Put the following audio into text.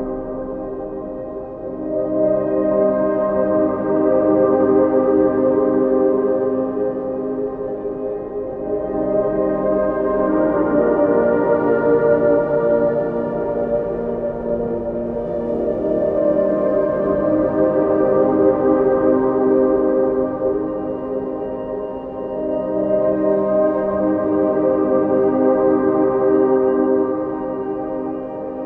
(no speech)